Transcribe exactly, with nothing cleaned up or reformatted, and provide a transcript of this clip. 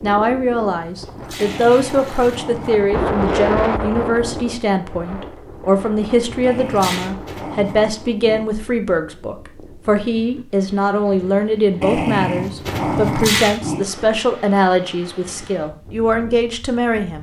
Now I realize that those who approach the theory from the general university standpoint, or from the history of the drama, had best begin with Freeburg's book, for he is not only learned in both matters, but presents the special analogies with skill. You are engaged to marry him.